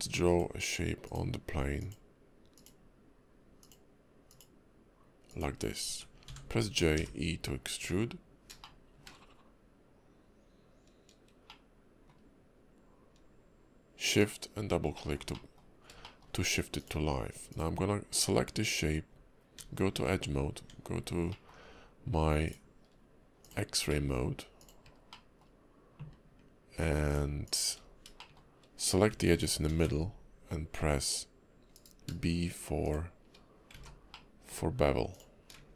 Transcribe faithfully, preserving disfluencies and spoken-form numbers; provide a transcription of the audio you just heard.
to draw a shape on the plane like this. Press J, E to extrude. Shift and double click to, to shift it to live. Now I'm gonna select this shape, go to edge mode, go to my X-ray mode, and select the edges in the middle and press B for, for bevel.